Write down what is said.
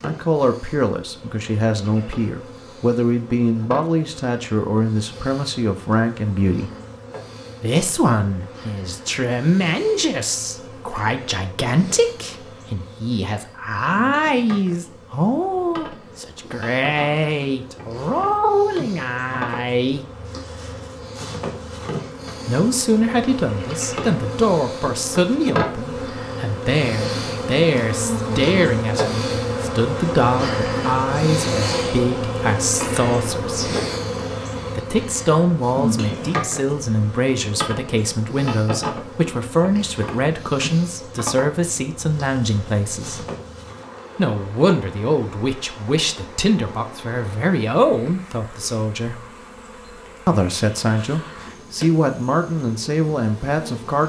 I call her peerless because she has no peer, whether it be in bodily stature or in the supremacy of rank and beauty. This one is tremendous, quite gigantic, and he has eyes. Oh, such great rolling eye. No sooner had he done this than the door burst suddenly open, and there, staring at him, stood the dog with eyes as big as saucers. The thick stone walls made deep sills and embrasures for the casement windows, which were furnished with red cushions to serve as seats and lounging places. No wonder the old witch wished the tinderbox for her very own, thought the soldier. "Father," said Sancho, "see what Martin and Sable and pats of cards